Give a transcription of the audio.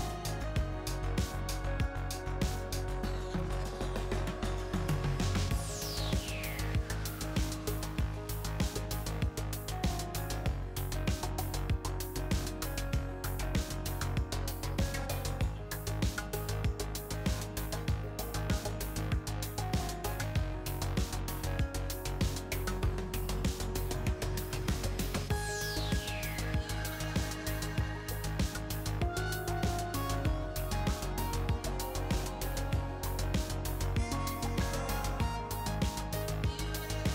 (no speech)